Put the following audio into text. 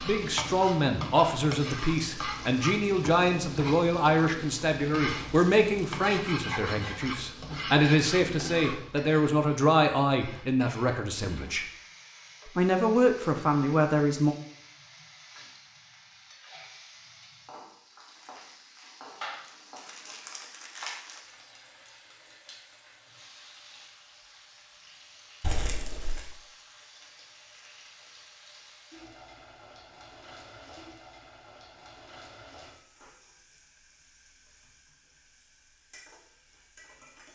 Big strong men, officers of the peace, and genial giants of the Royal Irish Constabulary were making frank use of their handkerchiefs, and it is safe to say that there was not a dry eye in that record assemblage. I never work for a family where there is more.